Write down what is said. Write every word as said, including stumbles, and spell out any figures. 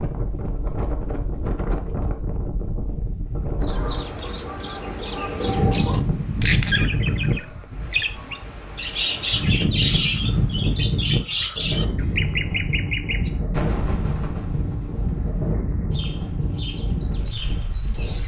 (no speech)